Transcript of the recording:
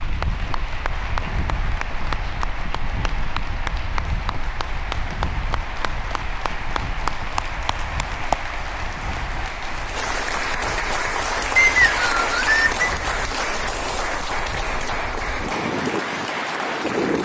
(no speech)